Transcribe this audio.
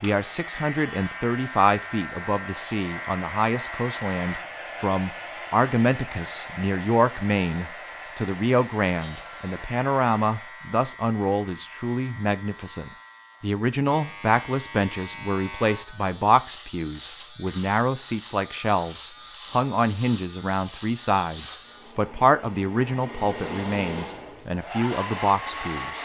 We are 635 feet above the sea on the highest coastland from Argamenticus near York, Maine, to the Rio Grande, and the panorama thus unrolled is truly magnificent. The original backless benches were replaced by box pews with narrow seats like shelves, hung on hinges around 3 sides, but part of the original pulpit remains and a few of the box pews.